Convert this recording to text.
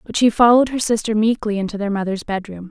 but she followed her sister meekly into their mother's bedroom.